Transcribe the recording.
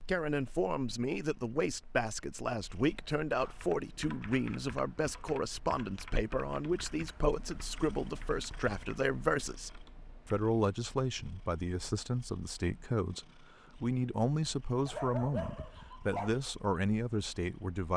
Karen informs me that the waste baskets last week turned out 42 reams of our best correspondence paper on which these poets had scribbled the first draft of their verses. Federal legislation, by the assistance of the state codes, we need only suppose for a moment that this or any other state were divided